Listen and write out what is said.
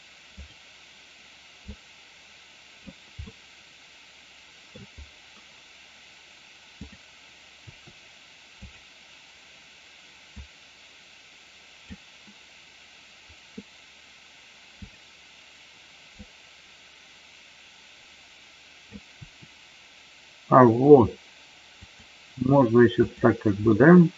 А вот, можно еще так как бы, да?